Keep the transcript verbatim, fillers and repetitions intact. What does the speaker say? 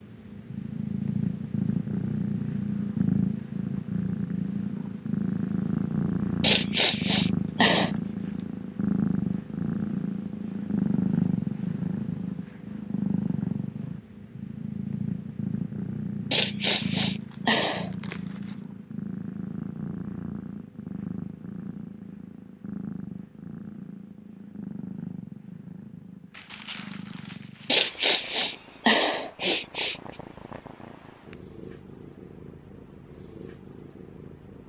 (no speech)